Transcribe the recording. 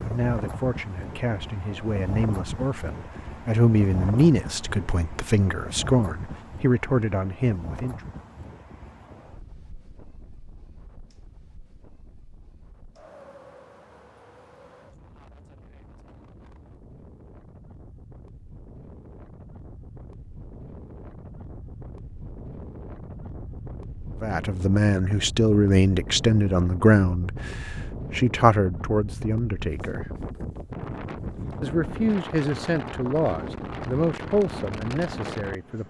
But now that fortune had cast in his way a nameless orphan, at whom even the meanest could point the finger of scorn, he retorted on him with interest. That of the man who still remained extended on the ground, she tottered towards the undertaker. Has refused his assent to laws, the most wholesome and necessary for the